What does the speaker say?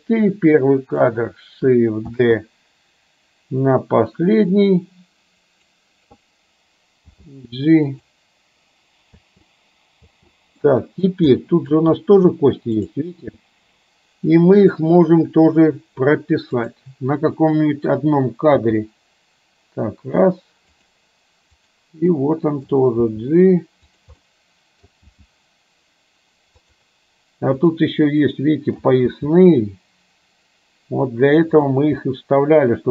И первый кадр Shift D на последний G. Так, теперь тут же у нас тоже кости есть, видите? И мы их можем тоже прописать на каком-нибудь одном кадре. Так, раз. И вот он тоже G. А тут еще есть, видите, поясные. Вот для этого мы их и вставляли, чтобы